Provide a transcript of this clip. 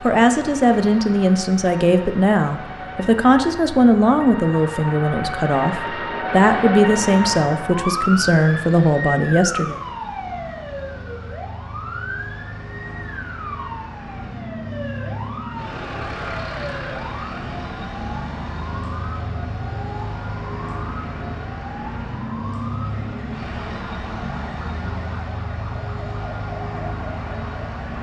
For as it is evident in the instance I gave but now, if the consciousness went along with the little finger when it was cut off, that would be the same self which was concerned for the whole body yesterday.